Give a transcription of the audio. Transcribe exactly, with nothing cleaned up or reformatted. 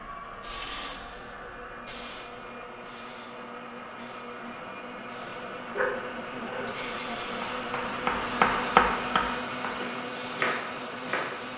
(no speech)